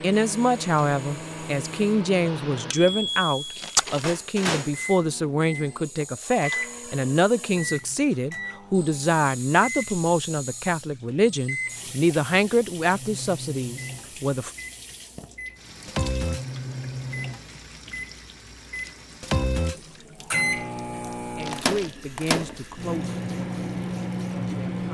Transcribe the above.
Inasmuch, however, as King James was driven out of his kingdom before this arrangement could take effect, and another king succeeded, who desired not the promotion of the Catholic religion, neither hankered after subsidies, whether and grief begins to close